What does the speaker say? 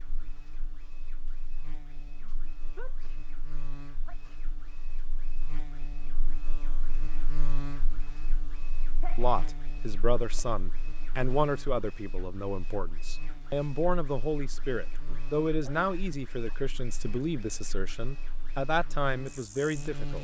Lot, his brother's son, and 1 or 2 other people of no importance. I am born of the Holy Spirit. Though it is now easy for the Christians to believe this assertion, at that time it was very difficult.